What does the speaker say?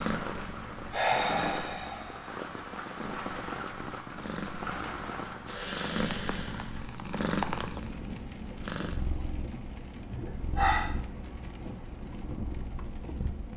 (no speech)